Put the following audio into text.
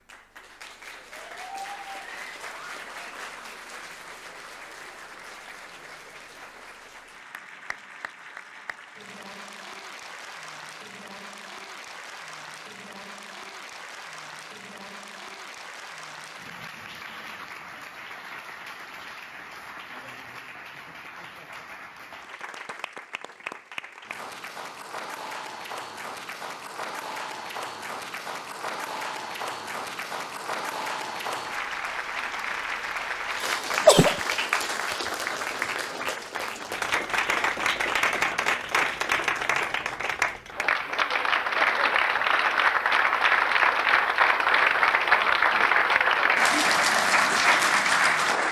(no speech)